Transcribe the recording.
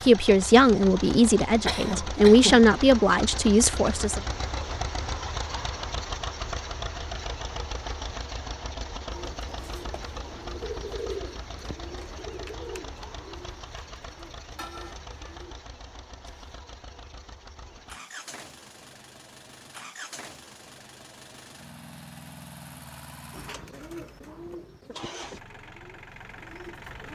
He appears young and will be easy to educate, and we shall not be obliged to use force to support.